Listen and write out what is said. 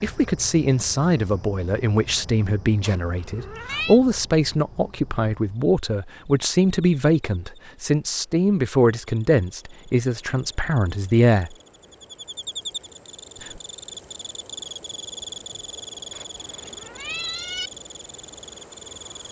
If we could see inside of a boiler in which steam had been generated, all the space not occupied with water would seem to be vacant, since steam before it is condensed is as transparent as the air.